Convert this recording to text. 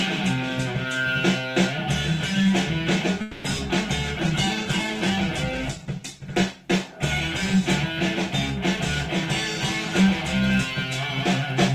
(no speech)